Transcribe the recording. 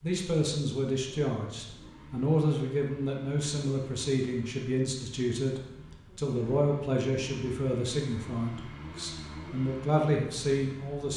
These persons were discharged, and orders were given that no similar proceeding should be instituted till the royal pleasure should be further signified, and would gladly have seen all the